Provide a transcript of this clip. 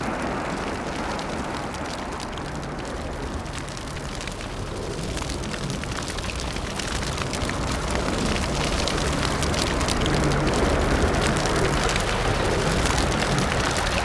(no speech)